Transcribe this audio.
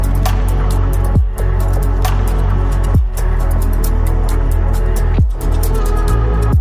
(no speech)